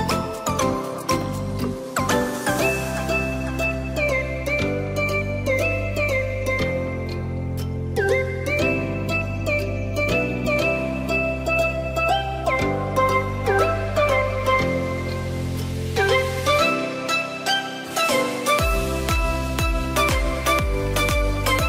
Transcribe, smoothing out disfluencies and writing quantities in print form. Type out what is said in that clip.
(no speech)